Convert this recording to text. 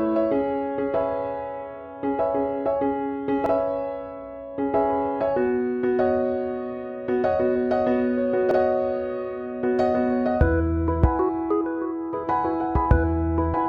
(no speech)